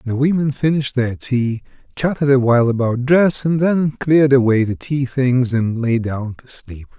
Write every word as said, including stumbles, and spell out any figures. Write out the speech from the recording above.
The women finished their tea, chatted a while about dress, and then cleared away the tea things and lay down to sleep.